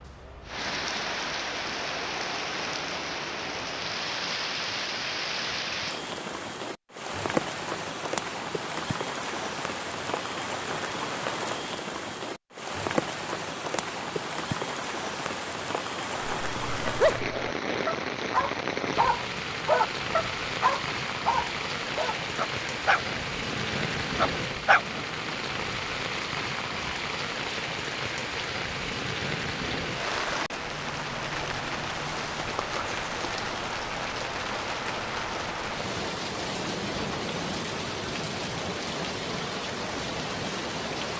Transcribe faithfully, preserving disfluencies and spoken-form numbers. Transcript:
(no speech)